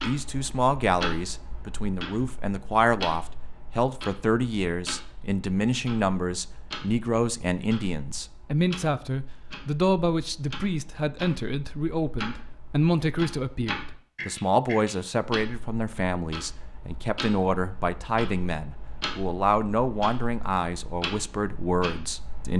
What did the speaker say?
These two small galleries, between the roof and the choir loft, held for 30 years, in diminishing numbers, Negroes and Indians. A minute after, the door by which the priest had entered reopened, and Monte Cristo appeared. The small boys are separated from their families and kept in order by tithing men, who allowed no wandering eyes or whispered words.